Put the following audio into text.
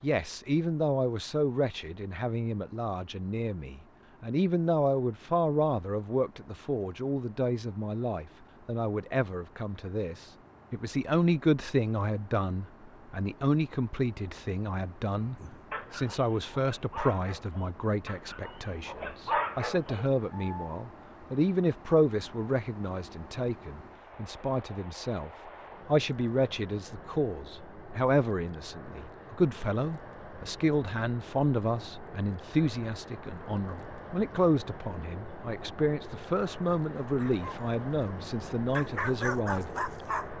Yes, even though I was so wretched in having him at large and near me, and even though I would far rather have worked at the forge all the days of my life than I would ever have come to this, it was the only good thing I had done, and the only completed thing I had done since I was first apprised of my great expectations. I said to Herbert meanwhile that even if Provis were recognised and taken, in spite of himself, I should be wretched as the cause, however innocently. A good fellow, a skilled hand, fond of us, and enthusiastic and honourable. When it closed upon him, I experienced the first moment of relief I had known since the night of his arrival.